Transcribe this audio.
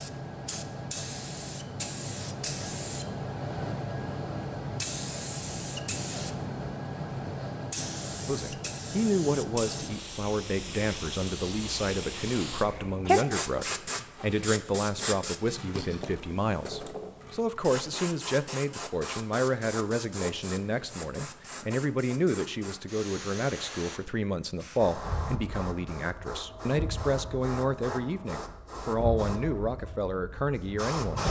He knew what it was to eat flour-baked dampers under the lee side of a canoe propped among the underbrush, and to drink the last drop of whiskey within 50 miles. So of course, as soon as Jeff made the fortune, Myra had her resignation in next morning, and everybody knew that she was to go to a dramatic school for 3 months in the fall and become a leading actress. Night Express going north every evening, for all one knew, Rockefeller or Carnegie or anyone.